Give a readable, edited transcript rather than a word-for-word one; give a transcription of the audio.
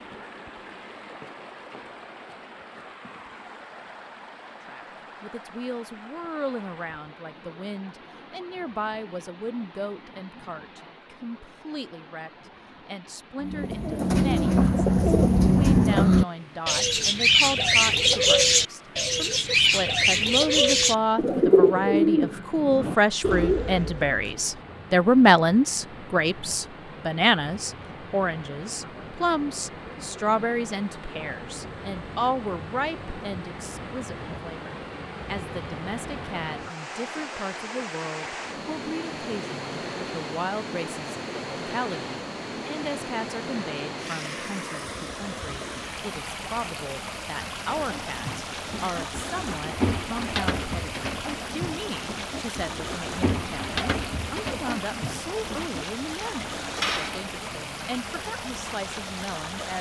With its wheels whirling around like the wind, and nearby was a wooden goat and cart, completely wrecked and splintered into many pieces. We've now joined Dot, and they called Tot to breakfast. For Mr. Splits had loaded the cloth with a variety of cool, fresh fruit and berries. There were melons, grapes, bananas, oranges, plums, strawberries, and pears, and all were ripe and exquisitely flavored. As the domestic cat in different parts of the world will breed occasionally with the wild races of the locality, and as cats are conveyed from country to country, it is probable that our cats are of somewhat compound pedigree. Dear me, she said with an amused family, I wound up so early in the morning. That's interesting. And forgot his slice of melon as